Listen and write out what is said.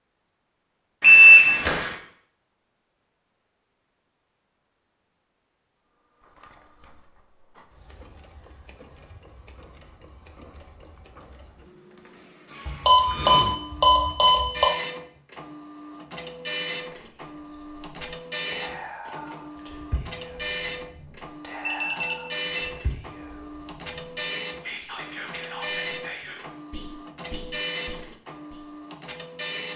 (no speech)